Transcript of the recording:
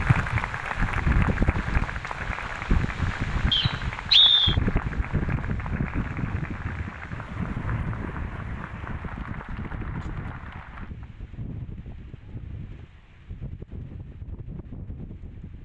(no speech)